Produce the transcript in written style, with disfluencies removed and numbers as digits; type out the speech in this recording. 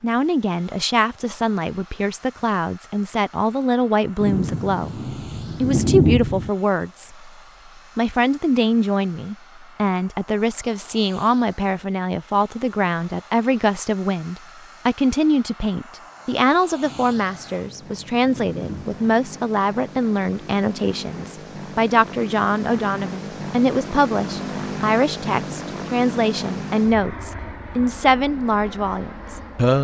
Now and again a shaft of sunlight would pierce the clouds and set all the little white blooms aglow. It was too beautiful for words. My friend the Dane joined me, and, at the risk of seeing all my paraphernalia fall to the ground at every gust of wind, I continued to paint. The Annals of the Four Masters was translated with most elaborate and learned annotations by Dr. John O'Donovan, and it was published, Irish text, translation, and notes, in 7 large volumes.